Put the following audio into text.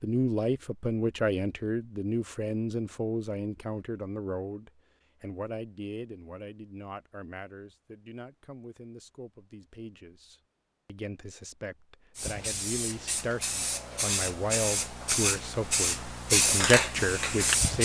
the new life upon which I entered, the new friends and foes I encountered on the road, and what I did and what I did not are matters that do not come within the scope of these pages. I began to suspect that I had really started on my wild tour southward, a conjecture which